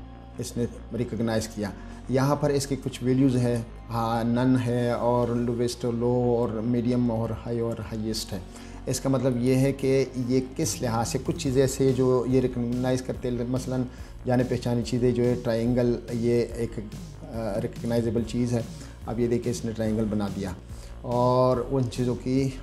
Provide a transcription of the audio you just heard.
इसने रिकग्नाइज़ किया। यहाँ पर इसके कुछ वैल्यूज़ है, हाँ नन है और लोवेस्ट लो और मीडियम और हाईएस्ट है। इसका मतलब ये है कि ये किस लिहाज से कुछ चीज़ें ऐसे जो ये रिकग्नाइज़ करते हैं, मसलन जाने पहचानी चीज़ें जो है ट्रायंगल, ये एक रिकग्नाइजेबल चीज़ है। अब ये देखिए इसने ट्रायंगल बना दिया और उन चीज़ों की